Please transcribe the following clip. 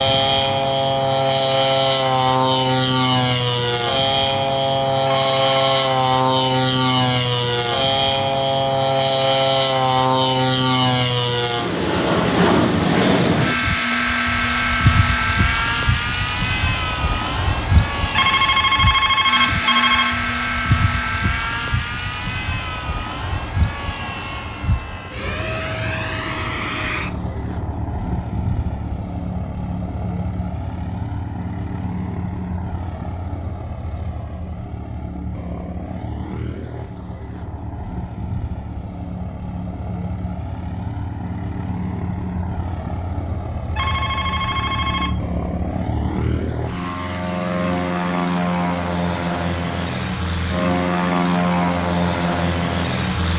(no speech)